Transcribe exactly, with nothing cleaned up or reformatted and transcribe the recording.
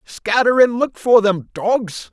Scatter and look for them, dogs!